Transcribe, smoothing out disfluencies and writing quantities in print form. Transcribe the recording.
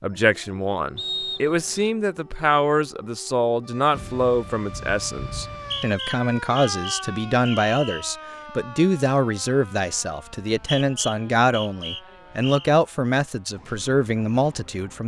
Objection 1. It would seem that the powers of the soul do not flow from its essence, and of common causes to be done by others, but do thou reserve thyself to the attendance on God only, and look out for methods of preserving the multitude from